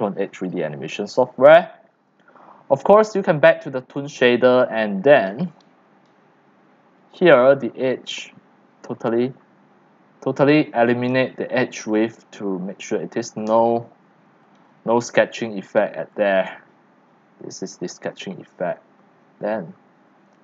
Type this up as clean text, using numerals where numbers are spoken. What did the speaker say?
on 8 3D animation software. Of course, you can back to the Toon shader, and then here the edge, totally eliminate the edge width to make sure it is no sketching effect at there. This is the sketching effect. Then